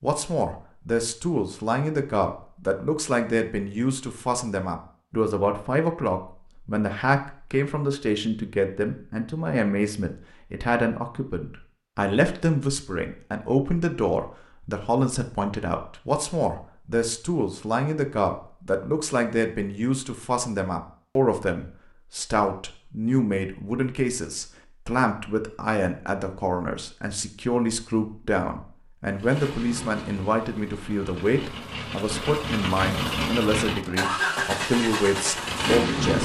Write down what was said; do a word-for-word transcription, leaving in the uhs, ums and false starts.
What's more, there's tools lying in the car that looks like they had been used to fasten them up. It was about five o'clock when the hack came from the station to get them, and to my amazement, it had an occupant. I left them whispering and opened the door that Hollins had pointed out. What's more, there's tools lying in the car that looks like they had been used to fasten them up. Four of them, stout, new-made wooden cases, clamped with iron at the corners and securely screwed down. And when the policeman invited me to feel the weight, I was put in mind in a lesser degree of Billy Waite's old chest.